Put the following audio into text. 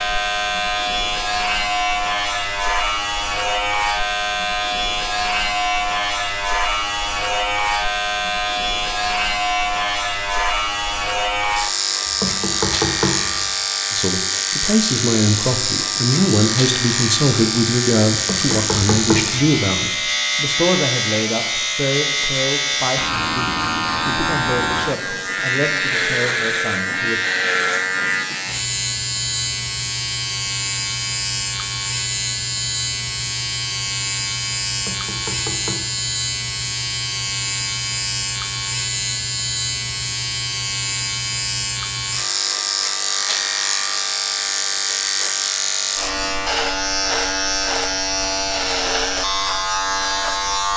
The place is my own property, and no one has to be consulted with regard to what I may wish to do about it. The stores I had laid up, furs, pearls, spice, and sweets, we put on board the ship, and left to the care of her son, who was